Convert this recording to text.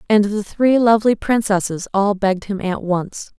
and the 3 lovely princesses all begged him at once.